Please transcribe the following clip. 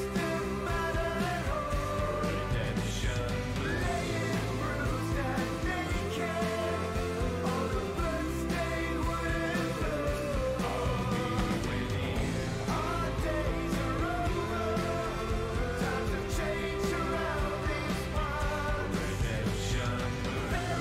(no speech)